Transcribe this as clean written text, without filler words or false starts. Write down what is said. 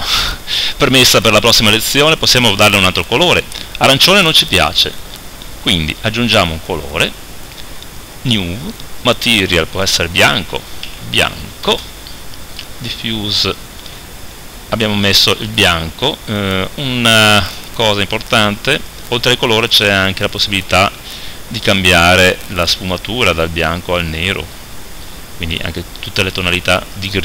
Premessa per la prossima lezione, possiamo darle un altro colore. Arancione non ci piace, quindi aggiungiamo un colore, new, material può essere bianco, bianco, diffuse, abbiamo messo il bianco. Una cosa importante, oltre al colore c'è anche la possibilità di cambiare la sfumatura dal bianco al nero, quindi anche tutte le tonalità di grigio